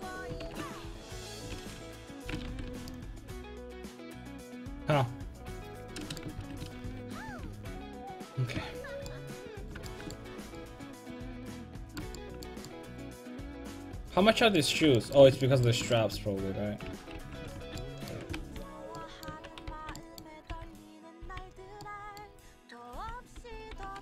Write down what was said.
Oh. Okay. How much are these shoes? Oh, it's because of the straps, probably, right?